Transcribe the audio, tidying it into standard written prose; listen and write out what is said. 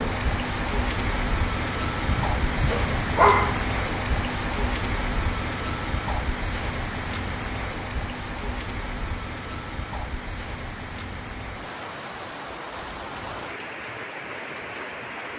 (no speech)